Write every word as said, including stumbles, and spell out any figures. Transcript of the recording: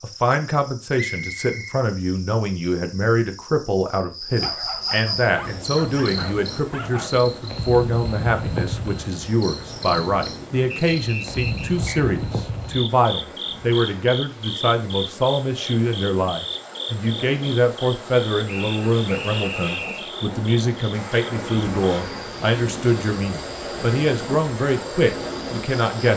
A fine compensation to sit in front of you knowing you had married a cripple out of pity, and that in so doing you had crippled yourself and foregone the happiness which is yours by right. The occasion seemed too serious, too vital. They were together to decide the most solemn issue in their lives, and you gave me that fourth feather in the little room at Ramelton, with the music coming faintly through the door. I understood your meaning. But he has grown very quick, you cannot guess